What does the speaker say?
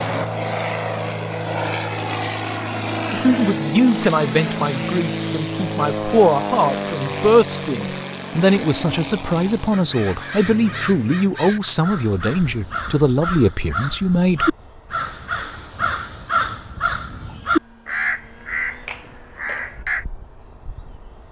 With you can I vent my griefs and keep my poor heart from bursting. Then it was such a surprise upon us all. I believe truly you owe some of your danger to the lovely appearance you made.